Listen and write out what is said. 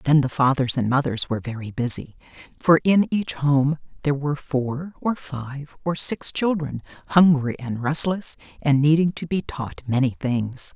Then the fathers and mothers were very busy, for in each home there were 4 or 5 or 6 children, hungry and restless, and needing to be taught many things.